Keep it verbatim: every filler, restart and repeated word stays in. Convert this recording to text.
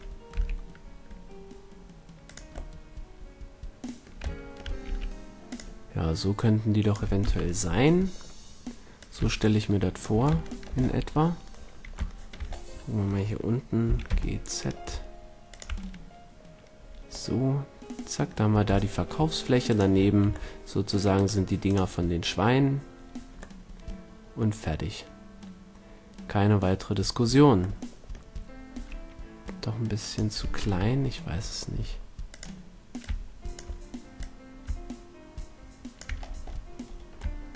Ja, so könnten die doch eventuell sein. So stelle ich mir das vor, in etwa. Gucken wir mal hier unten, G Z. So, zack, da haben wir da die Verkaufsfläche. Daneben sozusagen sind die Dinger von den Schweinen. Und fertig. Keine weitere Diskussion. Doch ein bisschen zu klein, ich weiß es nicht.